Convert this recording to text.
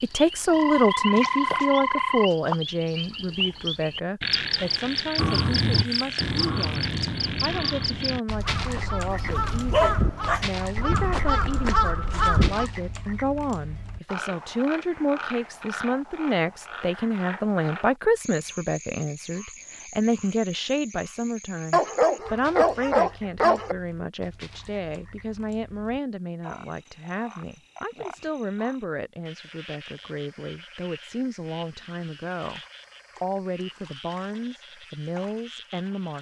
It takes so little to make you feel like a fool, Emma Jane rebuked Rebecca, that sometimes I think that you must be one. I don't get to feeling like a fool so often either. Now, leave out that eating part if you don't like it, and go on. If they sell 200 more cakes this month and next, they can have the lamp by Christmas, Rebecca answered, and they can get a shade by summertime. But I'm afraid I can't help very much after today, because my Aunt Miranda may not like to have me. I can still remember it, answered Rebecca gravely, though it seems a long time ago. All ready for the barns, the mills, and the market.